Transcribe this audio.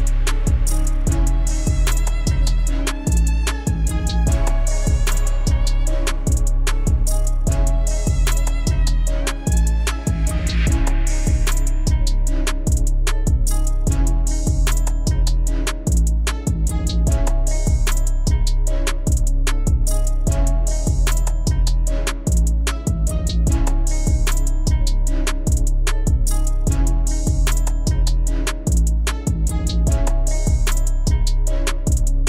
(no speech)